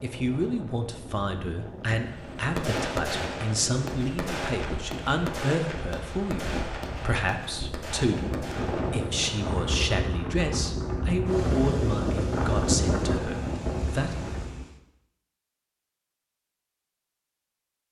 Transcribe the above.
If you really want to find her, an advertisement in some leading paper should unearth her for you. Perhaps, too, if she was shabbily dressed, a reward might be a godsend to her. That